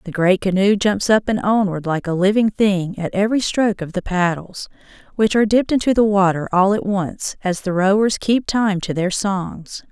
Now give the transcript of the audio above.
The great canoe jumps up and onward like a living thing at every stroke of the paddles, which are dipped into the water all at once as the rowers keep time to their songs.